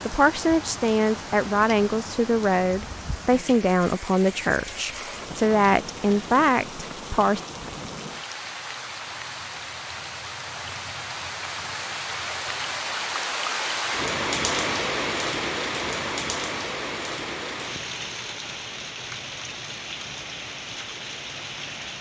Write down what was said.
The parsonage stands at right angles to the road, facing down upon the church, so that, in fact,